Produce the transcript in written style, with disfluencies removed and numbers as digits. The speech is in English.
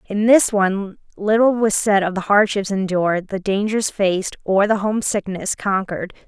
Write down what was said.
In this one, little was said of the hardships endured, the dangers faced, or the homesickness conquered.